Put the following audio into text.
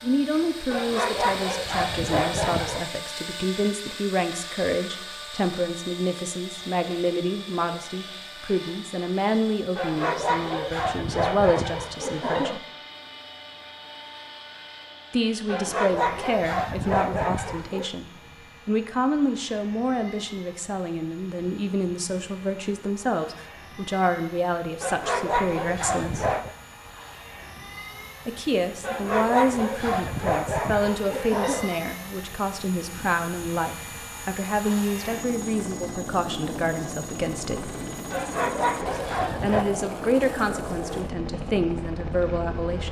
You need only peruse the titles of chapters in Aristotle's Ethics to be convinced that he ranks courage, temperance, magnificence, magnanimity, modesty, prudence, and a manly openness among the virtues, as well as justice and friendship. These we display with care, if not with ostentation, and we commonly show more ambition of excelling in them than even in the social virtues themselves, which are in reality of such superior excellence. Achaeus, a wise and prudent prince, fell into a fatal snare, which cost him his crown and life, after having used every reasonable precaution to guard himself against it. And it is of greater consequence to attend to things than to verbal appellation.